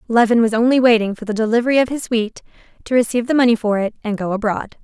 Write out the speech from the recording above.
Levin was only waiting for the delivery of his wheat to receive the money for it and go abroad.